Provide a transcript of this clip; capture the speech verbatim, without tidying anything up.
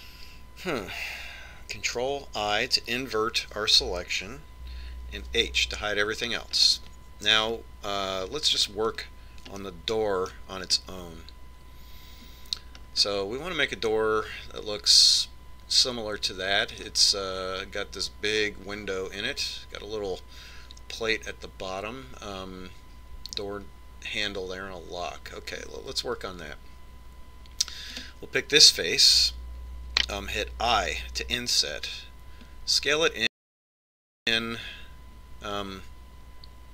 Hmm. Control I to invert our selection, and H to hide everything else. Now uh, let's just work on the door on its own. So we want to make a door that looks similar to that. It's uh, got this big window in it, got a little plate at the bottom, um, door handle there, and a lock. Okay, let's work on that. We'll pick this face, um, hit I to inset, scale it in, in um,